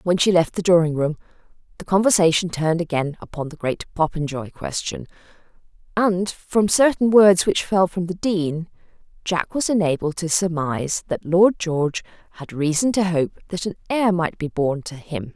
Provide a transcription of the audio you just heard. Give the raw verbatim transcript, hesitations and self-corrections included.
When she left the drawing-room, the conversation turned again upon the great Popenjoy question, and from certain words which fell from the Dean, Jack was enabled to surmise that Lord George had reason to hope that an heir might be born to him.